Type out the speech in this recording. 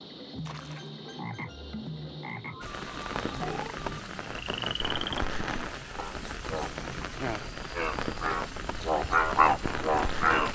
Yeah.